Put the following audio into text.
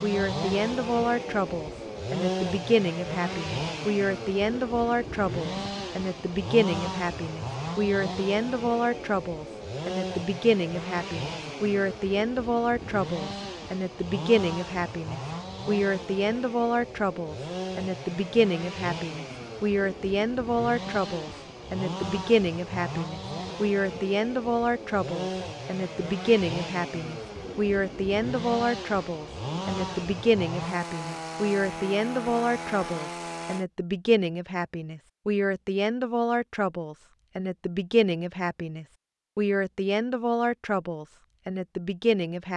We are at the end of all our troubles, and at the beginning of happiness. We are at the end of all our troubles, and at the beginning of happiness. We are at the end of all our troubles, and at the beginning of happiness. We are at the end of all our troubles, and at the beginning of happiness. We are at the end of all our troubles, and at the beginning of happiness. We are at the end of all our troubles, and at the beginning of happiness. We are at the end of all our troubles, and at the beginning of happiness. We are at the end of all our troubles, and at the beginning of happiness. We are at the end of all our troubles, and at the beginning of happiness. We are at the end of all our troubles, and at the beginning of happiness. We are at the end of all our troubles, and at the beginning of happiness.